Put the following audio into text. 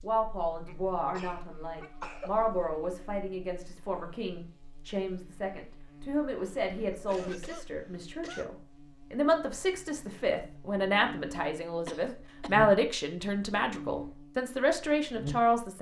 Walpole and Dubois are not unlike. Marlborough was fighting against his former king, James II, to whom it was said he had sold his sister, Miss Churchill. In the month of Sixtus V, when anathematizing Elizabeth, malediction turned to madrigal. Since the restoration of Charles II,